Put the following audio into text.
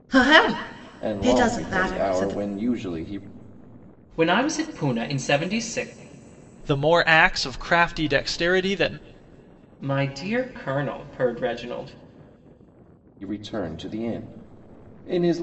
Ahem! And it doesn't matter, the hour when usually he... When I was at Poona in 76... The more acts of crafty dexterity that... My dear Colonel, purred Reginald. He returned to the inn. In his